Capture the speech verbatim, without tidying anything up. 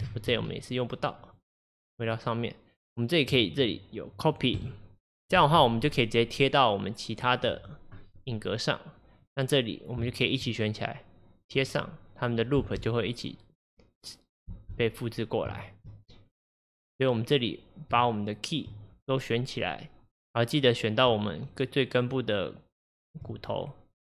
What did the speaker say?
这里我们也是用不到。回到上面，我们这里可以这里有 copy， 这样的话我们就可以直接贴到我们其他的影格上。那这里我们就可以一起选起来贴上，它们的 loop 就会一起被复制过来。所以我们这里把我们的 key 都选起来，然后记得选到我们最根部的骨头，